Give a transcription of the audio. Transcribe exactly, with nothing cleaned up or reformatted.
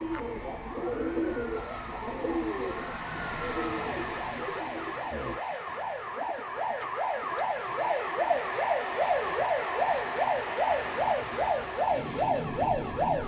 (no speech)